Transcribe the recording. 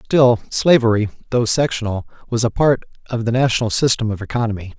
Still, slavery, though sectional, was a part of the national system of economy.